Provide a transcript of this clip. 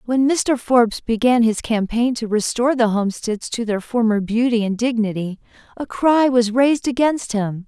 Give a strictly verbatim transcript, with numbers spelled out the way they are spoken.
When Mister Forbes began his campaign to restore the Homesteads to their former beauty and dignity, a cry was raised against him.